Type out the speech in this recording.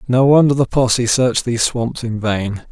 No wonder the posse searched these swamps in vain.